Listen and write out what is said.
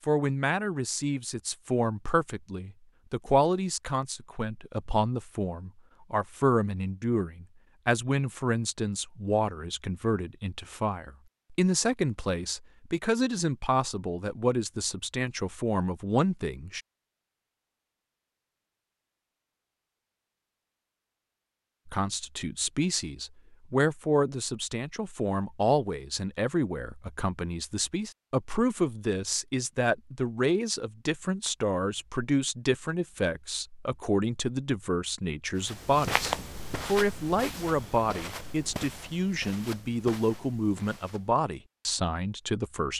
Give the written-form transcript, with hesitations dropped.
For when matter receives its form perfectly, the qualities consequent upon the form are firm and enduring, as when, for instance, water is converted into fire. In the second place, because it is impossible that what is the substantial form of one thing constitutes species, wherefore the substantial form always and everywhere accompanies the species. A proof of this is that the rays of different stars produce different effects according to the diverse natures of bodies. For if light were a body, its diffusion would be the local movement of a body, assigned to the first